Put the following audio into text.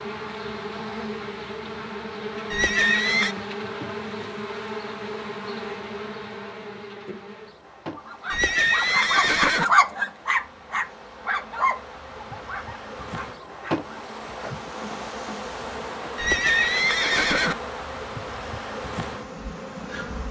(no speech)